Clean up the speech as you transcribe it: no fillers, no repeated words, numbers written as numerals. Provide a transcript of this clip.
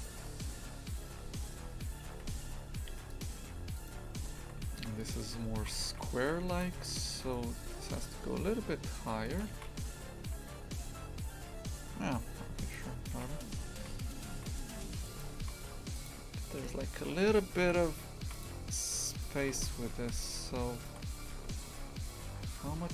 And this is more square-like, so this has to go a little bit higher. Yeah, okay, sure, whatever. There's like a little bit of space with this, so how much